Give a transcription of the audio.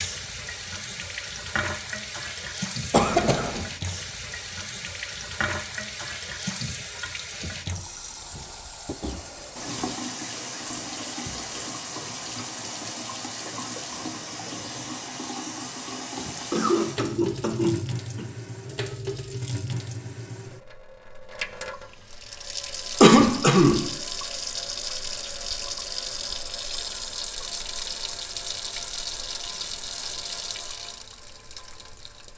(no speech)